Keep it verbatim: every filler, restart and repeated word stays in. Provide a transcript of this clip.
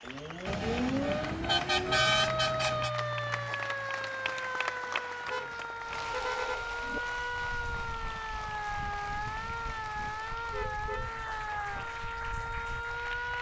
(no speech)